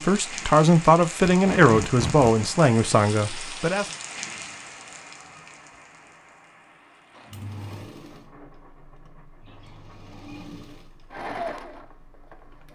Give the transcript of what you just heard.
First, Tarzan thought of fitting an arrow to his bow and slaying Usanga, but after